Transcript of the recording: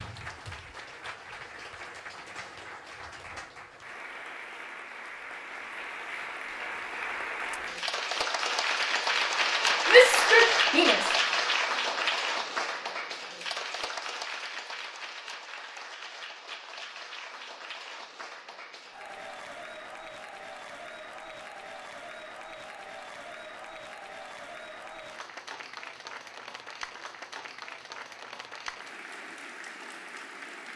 Mr. Penis.